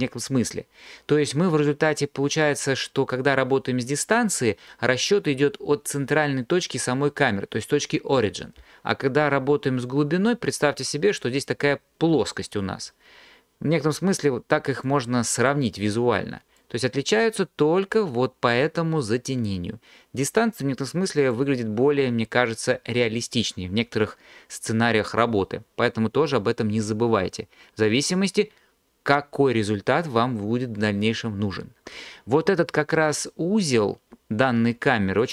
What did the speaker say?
в неком смысле. То есть мы в результате, получается, что когда работаем с дистанции, расчет идет от центральной точки самой камеры, то есть точки origin. А когда работаем с глубиной, представьте себе, что здесь такая плоскость у нас. В некотором смысле вот так их можно сравнить визуально. То есть отличаются только вот по этому затенению. Дистанция в некотором смысле выглядит более, мне кажется, реалистичнее в некоторых сценариях работы. Поэтому тоже об этом не забывайте. В зависимости, какой результат вам будет в дальнейшем нужен. Вот этот как раз узел данной камеры очень